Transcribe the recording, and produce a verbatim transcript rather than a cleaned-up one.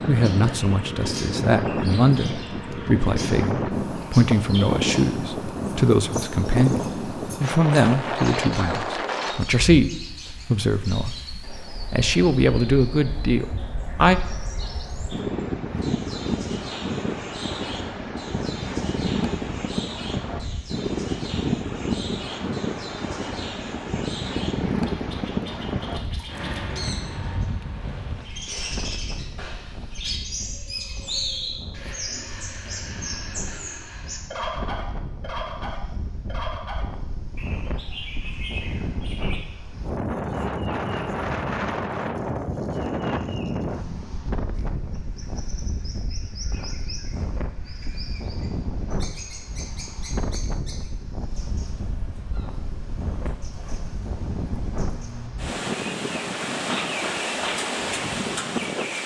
We have not so much dust as that in London, replied Fagin, pointing from Noah's shoes to those of his companion, and from them to the two binders. Let her see, observed Noah, as she will be able to do a good deal. I...